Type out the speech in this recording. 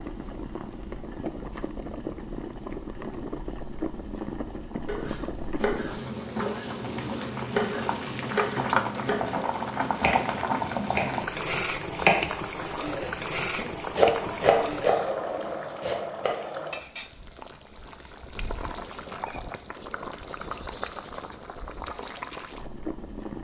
(no speech)